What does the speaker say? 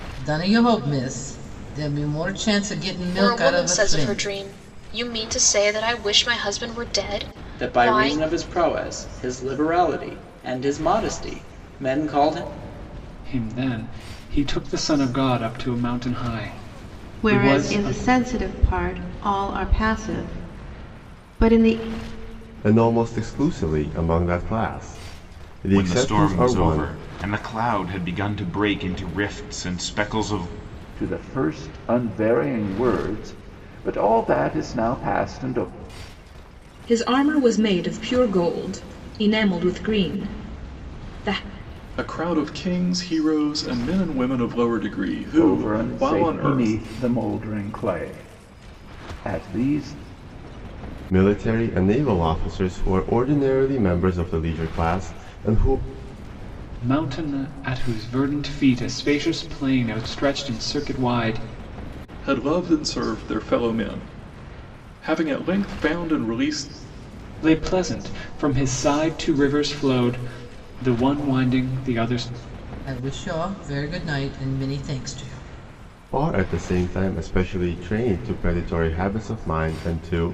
None of your hope, miss. There'll be more chance of getting milk out of a says of her dream. You mean to say that I wish my husband were dead? That by reason of his prowess, his liberality, and his modesty, men called him then. He took the Son of God up to a mountain high. Whereas in the sensitive part, all are passive. But in the... And almost exclusively among that class. When the storm was over, and the cloud had begun to break into rifts and speckles of... To the first unvarying words, but all that is now past and over. His armor was made of pure gold, enameled with green. A crowd of kings, heroes, and men and women of lower degree who, while on earth, beneath the moldering clay. At these military and naval officers who are ordinarily members of the leisure class, and who... Mountain at whose verdant feet a spacious plain outstretched in circuit wide, had loved and served their fellow men. Having at length found and released... Lay pleasant, from his side 2 rivers flowed, the one winding, the other... I wish you all a very good night, and many thanks to you. Are at the same time especially trained to predatory habits of mind and to